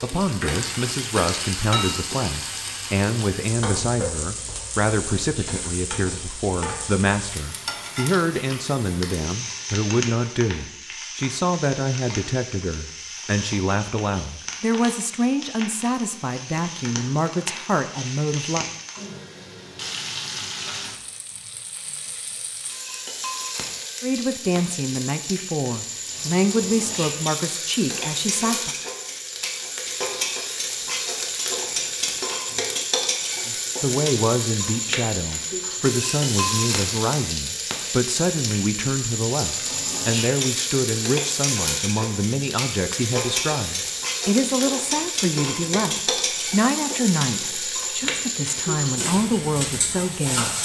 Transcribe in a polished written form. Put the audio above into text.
Upon this, Mrs. Rusk impounded the flag, and with Anne beside her, rather precipitately appeared before the master. He heard and summoned Madame, but it would not do. She saw that I had detected her, and she laughed aloud. There was a strange, unsatisfied vacuum in Margaret's heart and mode of life. Agreed with dancing the night before, languidly stroked Margaret's cheek as she sat there. The way was in deep shadow, for the sun was near the horizon, but suddenly we turned to the left, and there we stood in rich sunlight among the many objects he had described. It is a little sad for you to be left, night after night, just at this time when all the world is so gay.